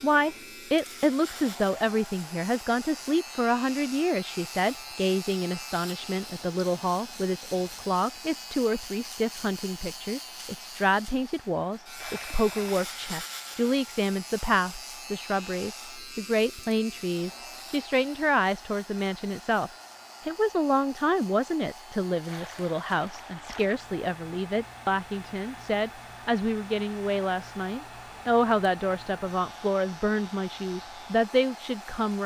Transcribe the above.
Why, it looks as though everything here has gone to sleep for 100 years, she said, gazing in astonishment at the little hall with its old clock, its 2 or 3 stiff hunting pictures, its drab-painted walls, its poker-work chest. Julie examined the paths, the shrubberies, the great plane trees. She straightened her eyes towards the mansion itself. It was a long time, wasn't it, to live in this little house and scarcely ever leave it, Blackington said, as we were getting away last night. Oh, how that doorstep of Aunt Flora's burned my shoes. That they should come